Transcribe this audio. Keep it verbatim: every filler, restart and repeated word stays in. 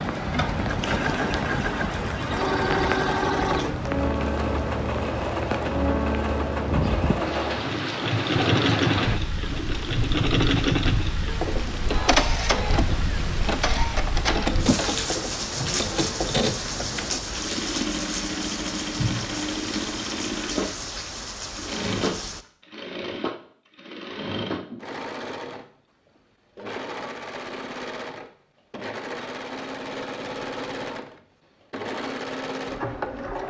(no speech)